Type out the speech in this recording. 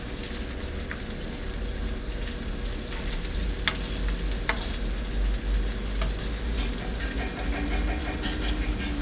(no speech)